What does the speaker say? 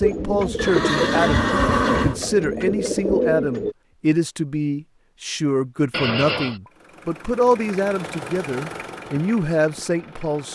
St. Paul's Church in Adam consider any single atom, it is to be sure good for nothing. But put all these atoms together, and you have St. Paul's